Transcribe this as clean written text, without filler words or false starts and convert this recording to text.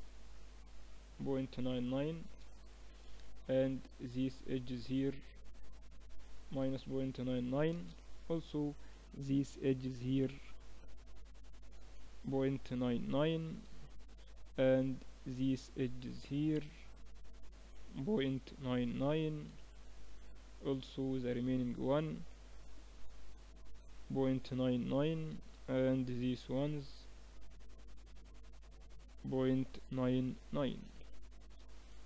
0.99, and these edges here minus 0.99, also these edges here 0.99, and these edges here 0.99, also the remaining one 0.99, and these ones 0.99.